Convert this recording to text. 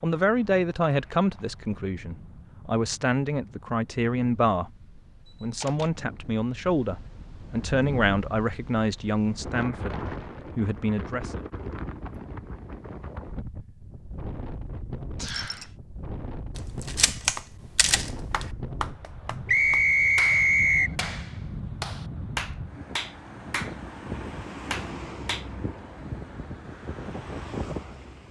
On the very day that I had come to this conclusion, I was standing at the Criterion bar, when someone tapped me on the shoulder, and turning round I recognised young Stamford, who had been a dresser.